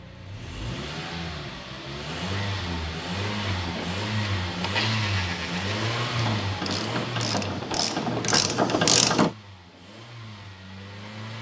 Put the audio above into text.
(no speech)